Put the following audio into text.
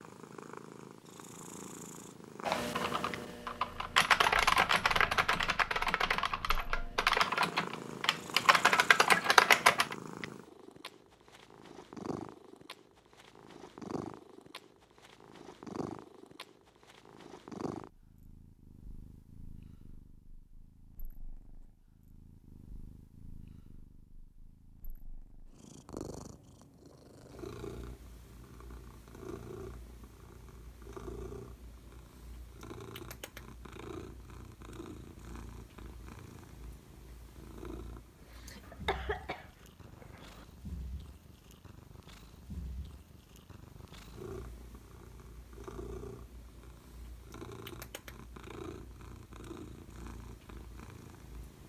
(no speech)